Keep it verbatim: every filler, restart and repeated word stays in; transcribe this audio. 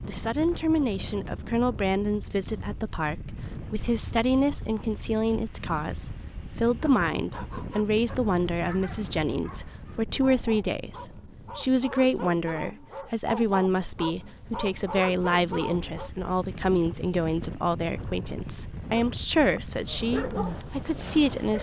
The sudden termination of Colonel Brandon's visit at the park, with his steadiness in concealing its cause, filled the mind and raised the wonder of Missus Jennings for two or three days. She was a great wonderer, as everyone must be who takes a very lively interest in all the comings and goings of all their acquaintance. "I am sure," said she, "I could see it in his